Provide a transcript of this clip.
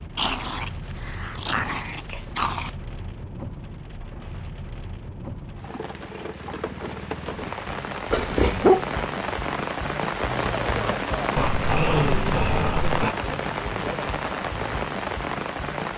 (no speech)